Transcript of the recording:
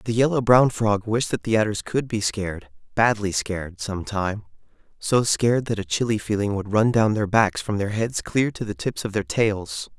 The yellow-brown frog wished that the adders could be scared, badly scared, sometime. So scared that a chilly feeling would run down their backs from their heads clear to the tips of their tails.